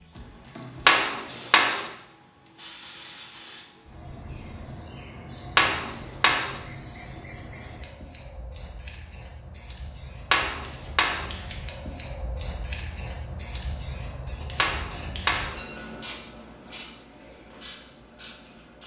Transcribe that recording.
(no speech)